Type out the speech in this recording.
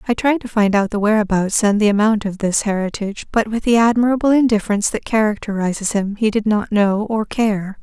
I tried to find out the whereabouts and the amount of this heritage, but with the admirable indifference that characterizes him, he did not know or care.